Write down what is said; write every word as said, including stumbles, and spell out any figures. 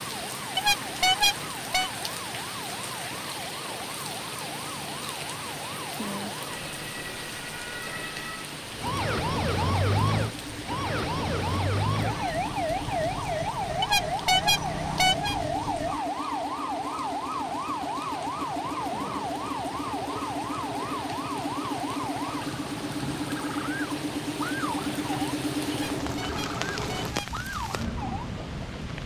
(no speech)